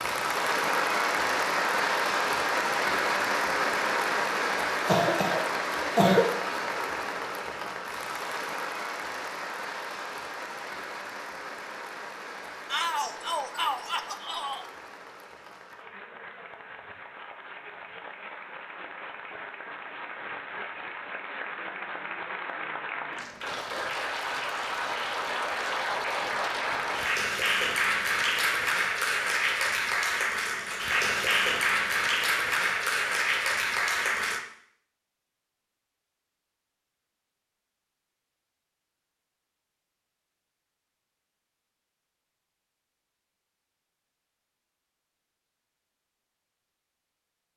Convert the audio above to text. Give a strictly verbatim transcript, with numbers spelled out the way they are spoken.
(no speech)